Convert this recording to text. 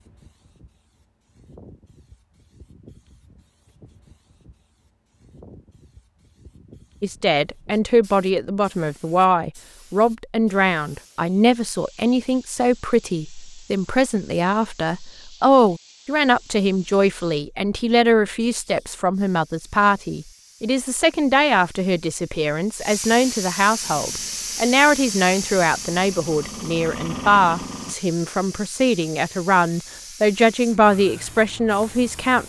is dead and her body at the bottom of the Wye, robbed and drowned. I never saw anything so pretty. Then presently after, she ran up to him joyfully, and he led her a few steps from her mother's party. It is the second day after her disappearance, as known to the household, and now it is known throughout the neighbourhood, near and far, him from proceeding at a run, though judging by the expression of his countenance,